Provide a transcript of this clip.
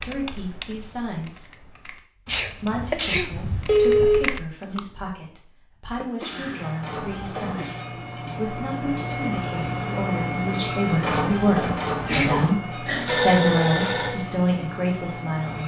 Repeat these signs. Monte Cristo took a paper from his pocket, upon which were drawn 3 signs, with numbers to indicate the order in which they were to be worked. "Madame," said Morrel, bestowing a grateful smile on